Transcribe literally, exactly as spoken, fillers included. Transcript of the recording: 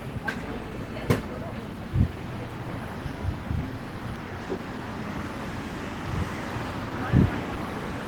(no speech)